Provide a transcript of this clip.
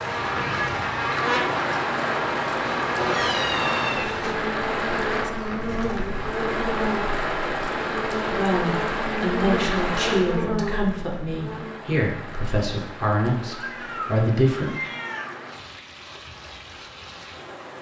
Well, emotional children comfort me. Here, Professor Arnott, are the different